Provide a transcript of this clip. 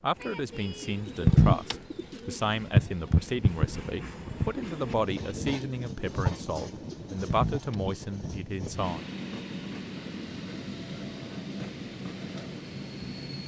After it has been singed and trussed, the same as in the preceding recipe, put into the body a seasoning of pepper and salt, and the butter to moisten it inside.